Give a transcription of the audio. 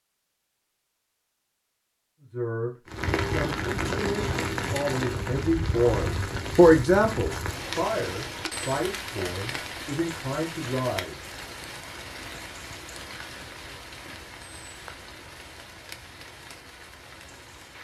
Observe always every form. For example, fire, by its form, is inclined to rise.